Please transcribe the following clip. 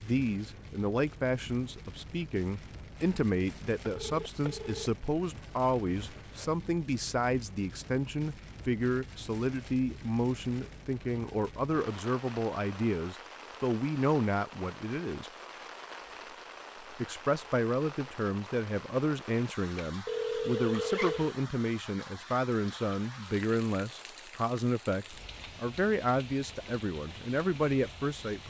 These, in the like fashions of speaking, intimate that the substance is supposed always something besides the extension, figure, solidity, motion, thinking, or other observable ideas, though we know not what it is. Expressed by relative terms that have others answering them, with a reciprocal intimation as father and son, bigger and less, cause and effect, are very obvious to everyone, and everybody at first sight